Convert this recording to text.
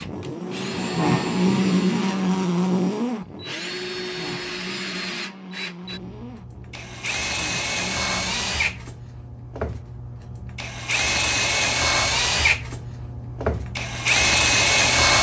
(no speech)